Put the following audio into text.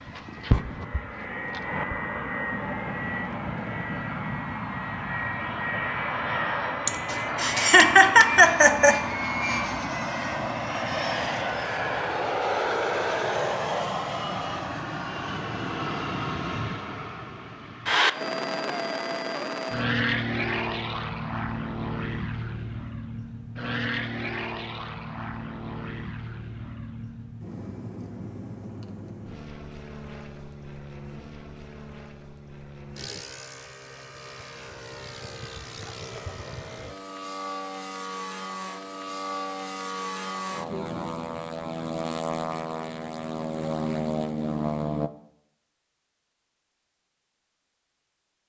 (no speech)